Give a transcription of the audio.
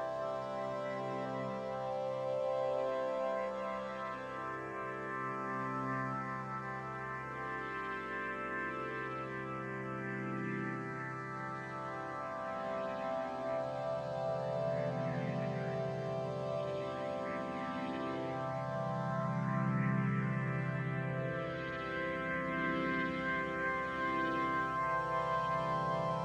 (no speech)